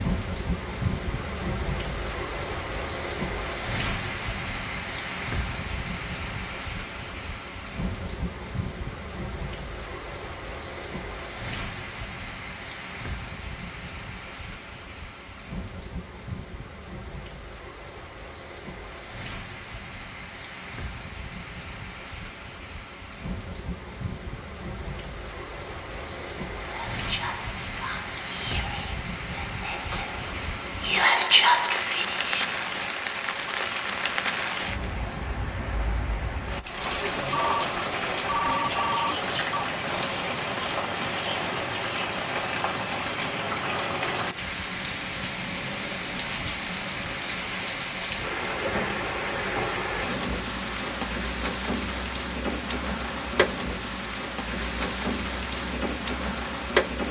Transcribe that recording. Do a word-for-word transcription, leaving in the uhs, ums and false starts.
Just begun hearing the sentence you have just finished listening.